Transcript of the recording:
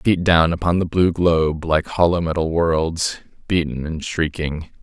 beat down upon the blue globe like hollow metal worlds, beaten and shrieking.